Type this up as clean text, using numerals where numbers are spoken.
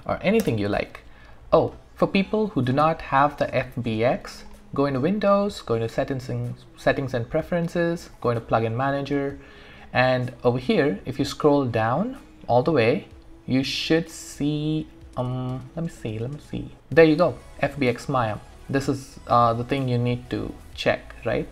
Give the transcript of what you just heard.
or anything you like. Oh, for people who do not have the FBX, go into Windows, go into settings and preferences, go into plugin manager, and over here, if you scroll down all the way, you should see, let me see. There you go, FBX Maya. This is the thing you need to check, right?